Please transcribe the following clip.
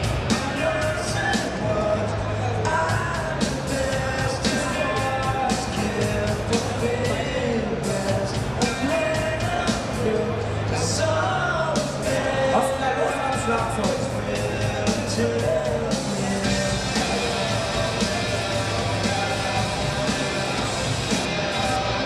(no speech)